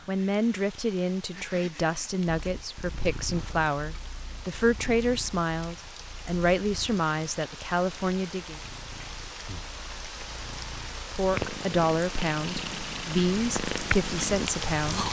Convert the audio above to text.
When men drifted in to trade dust and nuggets for picks and flour, the fur traders smiled and rightly surmised that the California diggings, pork $1 a pound, beans 50 cents a pound,